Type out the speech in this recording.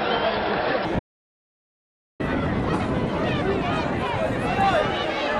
(no speech)